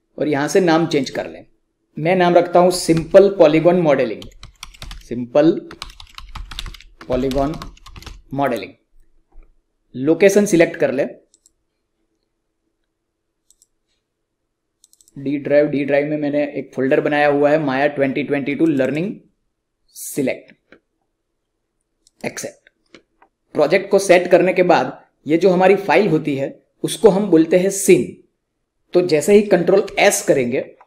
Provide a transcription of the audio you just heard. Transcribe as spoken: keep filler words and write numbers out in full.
और यहां से नाम चेंज कर लें। मैं नाम रखता हूं simple polygon modelling, simple polygon modelling. Location select कर ले, डी ड्राइव, डी ड्राइव में मैंने एक फोल्डर बनाया हुआ है माया twenty twenty two learning, select, accept. Project को सेट करने के बाद ये जो हमारी फाइल होती है उसको हम बोलते हैं सीन। तो जैसे ही कंट्रोल एस करेंगे